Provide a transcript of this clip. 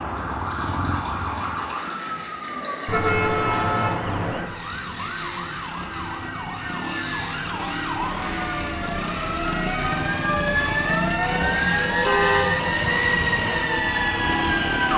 (no speech)